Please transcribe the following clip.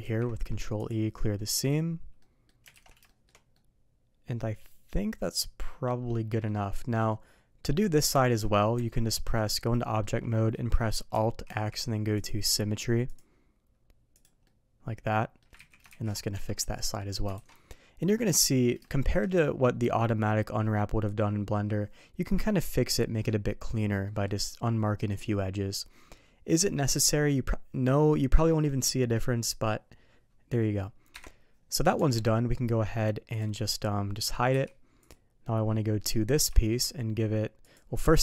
Here with Control-E, clear the seam. And I think that's probably good enough. Now, to do this side as well, you can just go into object mode and press Alt-X and then go to symmetry. Like that. And that's going to fix that side as well. And you're going to see, compared to what the automatic unwrap would have done in Blender, you can kind of fix it, make it a bit cleaner by just unmarking a few edges. Is it necessary? No, you probably won't even see a difference, but there you go. So that one's done. We can go ahead and just hide it. Now I want to go to this piece and give it, well, first